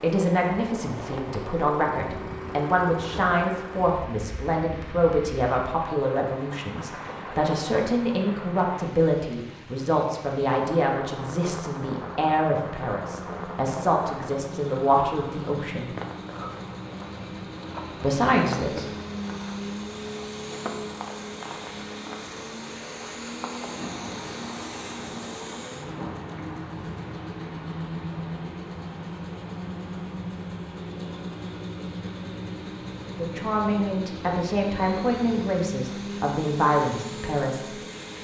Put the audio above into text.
It is a magnificent thing to put on record, and one which shines forth in the splendid probity of our popular revolutions, that a certain incorruptibility results from the idea which exists in the air of Paris, as salt exists in the water of the ocean. Besides this, the charming and at the same time poignant graces of the environs of Paris.